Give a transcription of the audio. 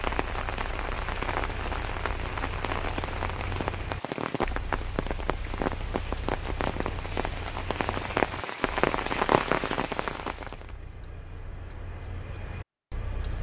(no speech)